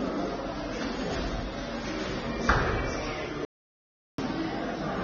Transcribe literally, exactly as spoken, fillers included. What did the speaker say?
(no speech)